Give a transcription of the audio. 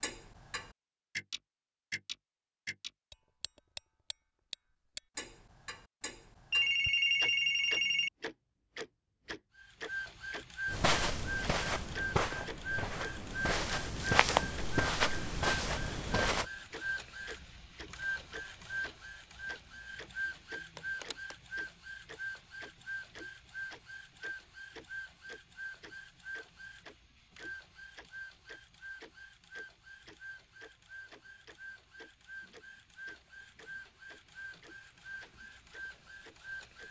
(no speech)